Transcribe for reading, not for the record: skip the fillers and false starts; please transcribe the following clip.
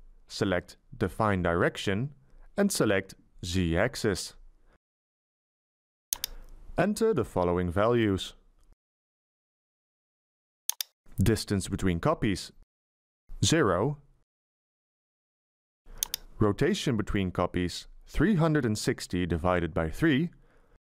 Select Define Direction and select Z-axis. Enter the following values. Distance between copies, 0. Rotation between copies, 360 divided by 3.